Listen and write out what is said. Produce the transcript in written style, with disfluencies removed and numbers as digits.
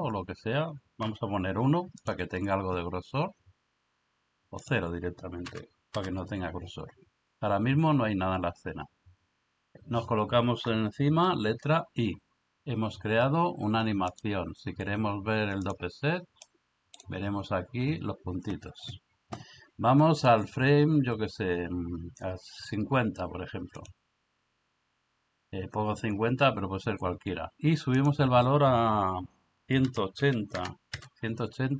o lo que sea. Vamos a poner 1 para que tenga algo de grosor. O 0 directamente, para que no tenga grosor. Ahora mismo no hay nada en la escena. Nos colocamos encima letra I. Hemos creado una animación. Si queremos ver el dopset, veremos aquí los puntitos. Vamos al frame, yo que sé, a 50 por ejemplo. Pongo 50, pero puede ser cualquiera. Y subimos el valor a 180.